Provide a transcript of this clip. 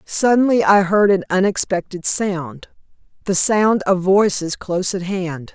Suddenly I heard an unexpected sound, the sound of voices close at hand.